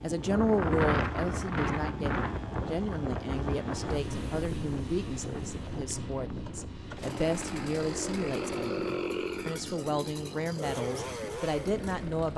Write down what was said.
As a general rule, Edison does not get genuinely angry at mistakes and other human weaknesses of his subordinates. At best, he merely simulates them. Furnace for welding rare metals that I did not know about